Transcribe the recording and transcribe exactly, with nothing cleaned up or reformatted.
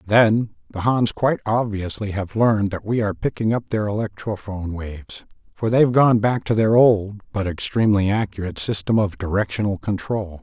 Then, the Hans quite obviously have learned that we are picking up their electrophone waves, for they've gone back to their old, but extremely accurate, system of directional control.